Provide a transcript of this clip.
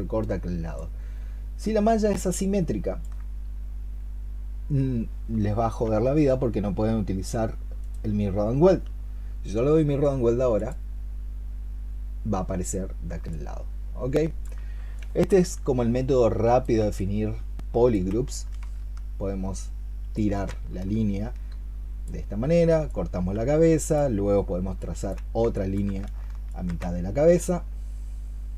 corta aquel lado. Si la malla es asimétrica, les va a joder la vida porque no pueden utilizar el mirror and weld. Si yo le doy mirror and weld ahora, va a aparecer de aquel lado. ¿Ok? Este es como el método rápido de definir polygroups. Podemos tirar la línea de esta manera, cortamos la cabeza, luego podemos trazar otra línea a mitad de la cabeza.